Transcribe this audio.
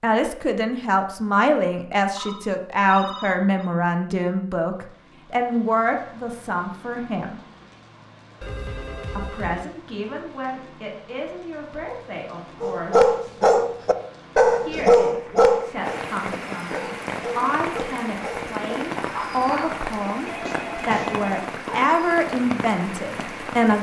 Alice couldn't help smiling as she took out her memorandum book and worked the sum for him. A present given when it isn't your birthday, of course. Here it is, said Thompson. I can explain all the poems that were ever invented, and a